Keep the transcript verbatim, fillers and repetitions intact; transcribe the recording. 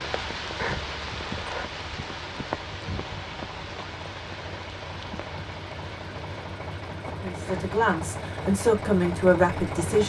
At a glance, and so coming to a rapid decision.